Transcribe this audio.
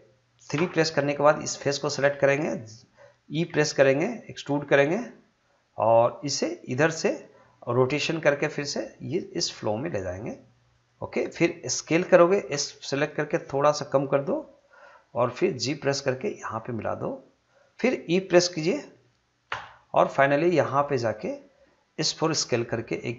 3 press करने के बाद इस फेस को सेलेक्ट करेंगे, ई प्रेस करेंगे, एक्सट्रूड करेंगे और इसे इधर से रोटेशन करके फिर से ये इस फ्लो में ले जाएंगे। ओके, फिर स्केल करोगे, एस सेलेक्ट करके थोड़ा सा कम कर दो और फिर जी प्रेस करके यहाँ पे मिला दो, फिर ई प्रेस कीजिए और फाइनली यहाँ पे जाके इस पर स्केल करके एक